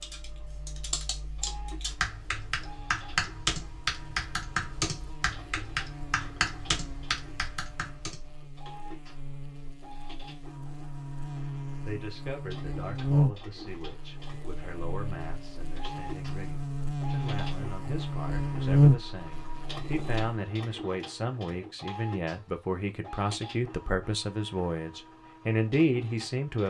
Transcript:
They discovered the dark hull of the Sea Witch, with her lower masts and their standing rigging. Captain Rattlin, on his part, was ever the same. He found that he must wait some weeks, even yet, before he could prosecute the purpose of his voyage, and indeed he seemed to have